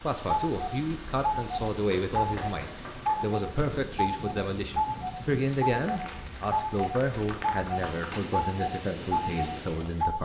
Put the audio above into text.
Passepartout hewed, cut, and sawed away with all his might. There was a perfect reach for demolition. "Brigand again?" asked Clover, who had never forgotten the defensive tale told in the